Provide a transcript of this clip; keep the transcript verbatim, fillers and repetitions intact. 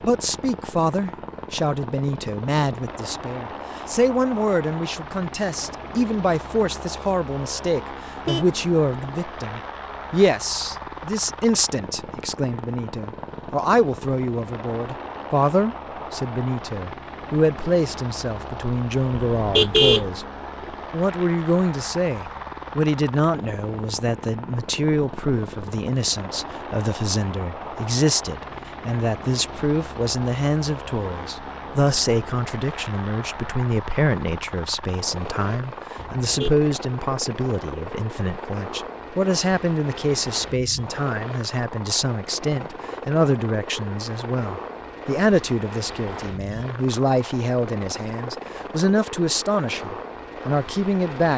"But speak, father," shouted Benito, mad with despair. "Say one word and we shall contest, even by force, this horrible mistake of which you are the victim." "Yes, this instant!" exclaimed Benito, "or I will throw you overboard." "Father," said Benito, who had placed himself between Joam Garral and Torres, "what were you going to say?" What he did not know was that the material proof of the innocence of the fazender existed, and that this proof was in the hands of Torres. Thus a contradiction emerged between the apparent nature of space and time and the supposed impossibility of infinite collection. What has happened in the case of space and time has happened to some extent in other directions as well. The attitude of this guilty man, whose life he held in his hands, was enough to astonish him, and our keeping it back